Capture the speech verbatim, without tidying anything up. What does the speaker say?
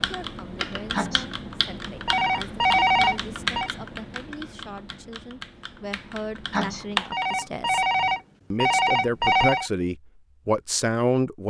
Here come the hailstones settling, as the noisy steps of the heavily shod children were heard clattering up the stairs. In the midst of their perplexity, what sound was